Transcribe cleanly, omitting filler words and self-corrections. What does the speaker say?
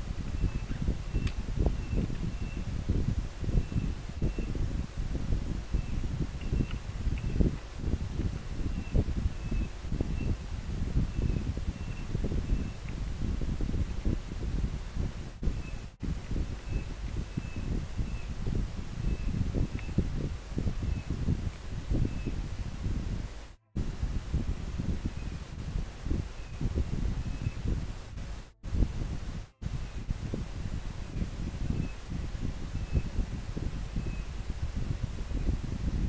(no speech)